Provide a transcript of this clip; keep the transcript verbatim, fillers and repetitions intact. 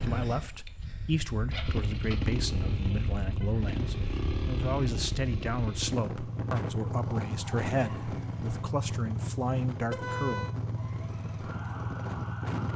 To my left, eastward, towards the Great Basin of the Mid-Atlantic lowlands, there was always a steady downward slope. Arms were upraised, her head with clustering, flying dark curl.